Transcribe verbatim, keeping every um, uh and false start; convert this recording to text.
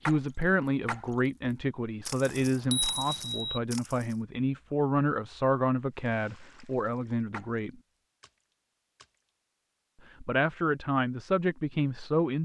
He was apparently of great antiquity, so that it is impossible to identify him with any forerunner of Sargon of Akkad or Alexander the Great. But after a time, the subject became so